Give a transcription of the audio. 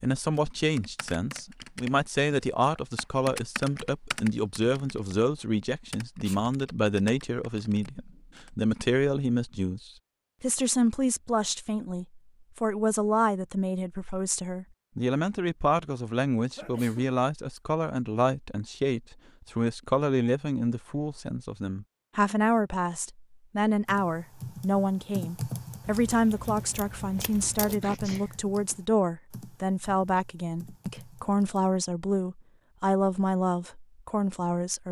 In a somewhat changed sense, we might say that the art of the scholar is summed up in the observance of those rejections demanded by the nature of his medium, the material he must use. Histerson Please blushed faintly, for it was a lie that the maid had proposed to her. The elementary particles of language will be realized as color and light and shade through his scholarly living in the full sense of them. Half an hour passed, then an hour. No one came. Every time the clock struck, Fantine started up and looked towards the door, then fell back again. Cornflowers are blue. I love my love. Cornflowers are